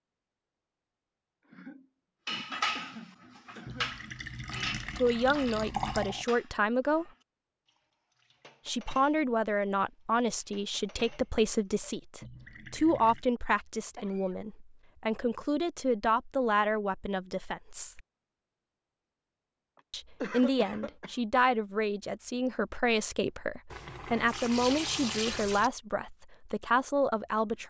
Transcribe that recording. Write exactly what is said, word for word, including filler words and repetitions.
To a young knight but a short time ago, she pondered whether or not honesty should take the place of deceit, too often practiced in woman, and concluded to adopt the latter weapon of defense. In the end, she died of rage at seeing her prey escape her, and at the moment she drew her last breath, the castle of Albatross